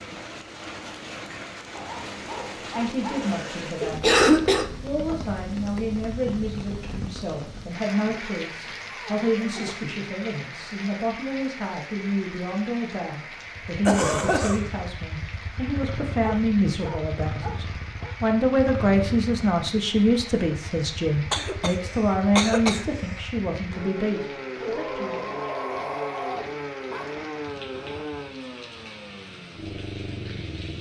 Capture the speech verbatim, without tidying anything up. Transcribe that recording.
And she did not think about it. All the time, now he never admitted it to himself and had no kids, not even suspicious evidence. In the bottom of his heart, he knew beyond all doubt that he was a sweet husband, and he was profoundly miserable about it. Wonder whether Grace is as nice as she used to be, says Jim. Next to Irene, I used to think she wasn't to be beat.